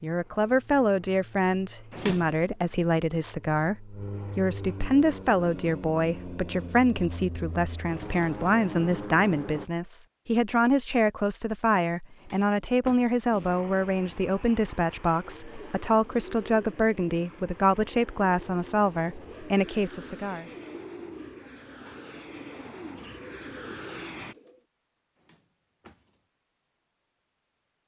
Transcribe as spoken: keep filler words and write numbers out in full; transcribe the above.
"You're a clever fellow, dear friend," he muttered as he lighted his cigar. "You're a stupendous fellow, dear boy, but your friend can see through less transparent blinds than this diamond business." He had drawn his chair close to the fire, and on a table near his elbow were arranged the open dispatch box, a tall crystal jug of Burgundy with a goblet-shaped glass on a salver, and a case of cigars.